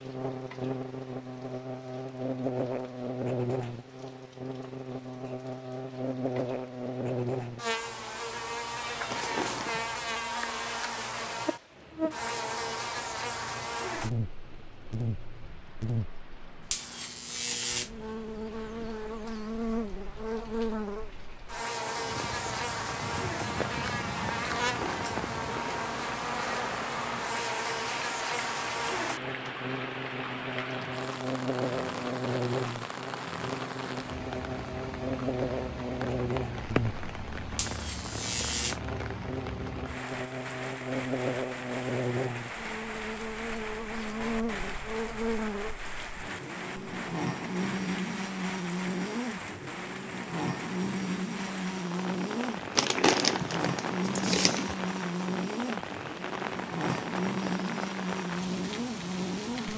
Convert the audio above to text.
(no speech)